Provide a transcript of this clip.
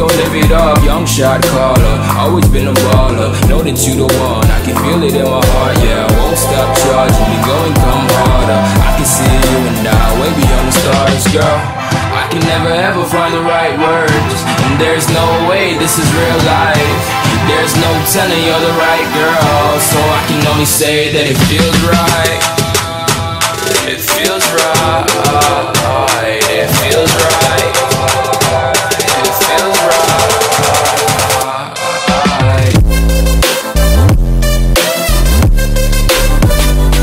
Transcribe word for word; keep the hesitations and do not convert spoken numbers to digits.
Live it up, young shot caller, always been a baller. Know that you the one, I can feel it in my heart. Yeah, I won't stop charging, we going come harder. I can see you and I, way beyond the stars, girl. I can never ever find the right words, and there's no way this is real life. There's no telling you're the right girl, so I can only say that it feels right. It feels right, it feels right.